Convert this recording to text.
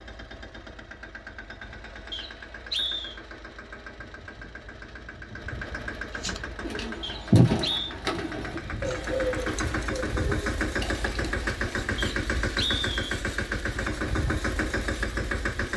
(no speech)